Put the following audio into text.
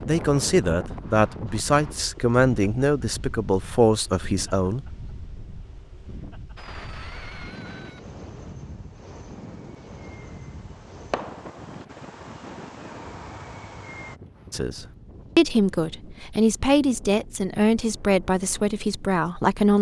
They considered that besides commanding no despicable force of his own, did him good, and he's paid his debts and earned his bread by the sweat of his brow, like an